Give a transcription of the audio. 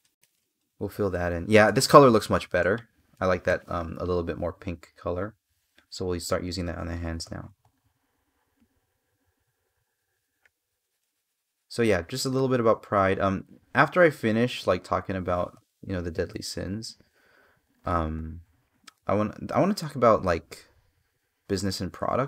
We'll fill that in. Yeah, this color looks much better. I like that a little bit more pink color. So we'll start using that on the hands now. So yeah, just a little bit about pride. After I finish like talking about, you know, the deadly sins, I want to talk about like business and product.